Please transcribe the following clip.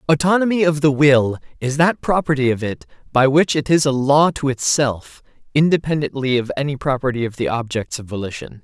Autonomy of the will is that property of it by which it is a law to itself, independently of any property of the objects of volition.